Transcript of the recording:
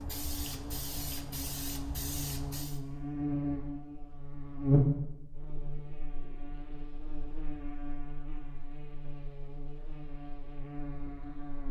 (no speech)